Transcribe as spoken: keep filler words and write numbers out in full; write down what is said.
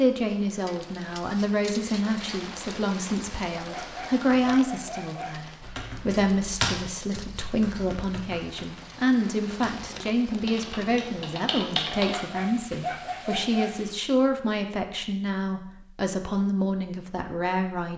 Dear Jane is old now, and the roses in her cheeks have long since paled. Her grey eyes are still there, with their mischievous little twinkle upon occasion, and, in fact, Jane can be as provoking as ever when she takes a fancy, for she is as sure of my affection now as upon the morning of that rare ride